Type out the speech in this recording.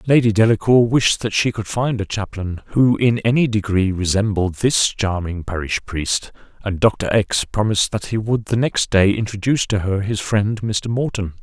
Lady Delacour wished that she could find a chaplain who in any degree resembled this charming parish priest, and Dr. X promised that he would the next day introduce to her his friend Mr. Morton.